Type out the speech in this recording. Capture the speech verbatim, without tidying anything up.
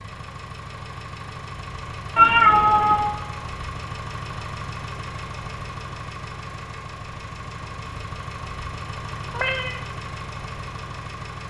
(no speech)